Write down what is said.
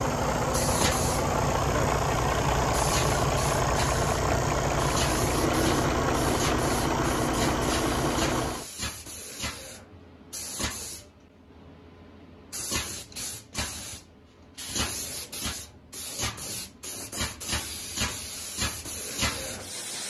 (no speech)